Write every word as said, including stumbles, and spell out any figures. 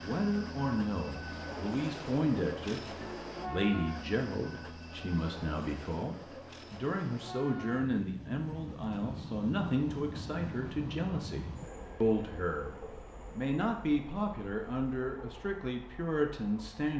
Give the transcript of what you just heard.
Whether or no Louise Poindexter, Lady Gerald, she must now be called, during her sojourn in the Emerald Isle saw nothing to excite her to jealousy. Told her may not be popular under a strictly Puritan standard.